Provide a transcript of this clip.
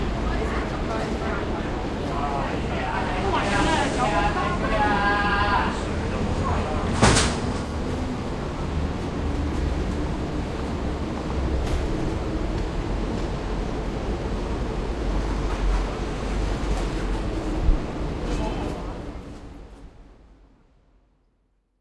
(no speech)